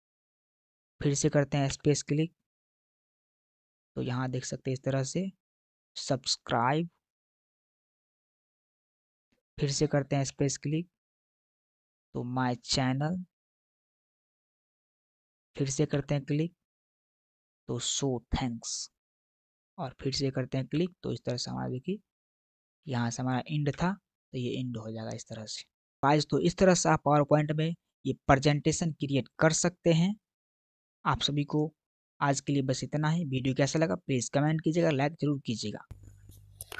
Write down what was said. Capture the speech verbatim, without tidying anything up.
फिर से करते हैं स्पेस क्लिक, तो यहाँ देख सकते हैं इस तरह से सब्सक्राइब। फिर से करते हैं स्पेस क्लिक, तो माय चैनल। फिर से करते हैं क्लिक, तो शो थैंक्स। और फिर से करते हैं क्लिक, तो इस तरह से हमारा देखिए यहाँ से हमारा इंड था, तो ये इंड हो जाएगा इस तरह से। गाइस तो इस तरह से आप पावर पॉइंट में ये प्रेजेंटेशन क्रिएट कर सकते हैं। आप सभी को आज के लिए बस इतना ही। वीडियो कैसा लगा प्लीज़ कमेंट कीजिएगा, लाइक जरूर कीजिएगा।